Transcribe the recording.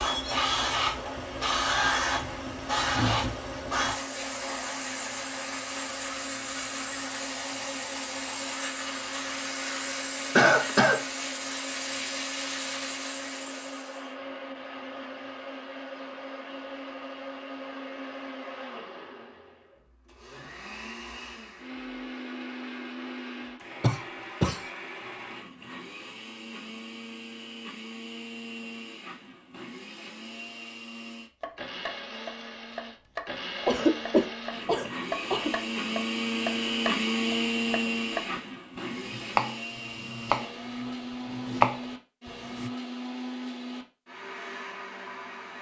(no speech)